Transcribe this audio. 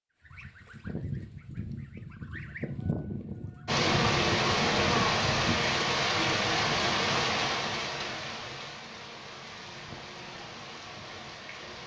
(no speech)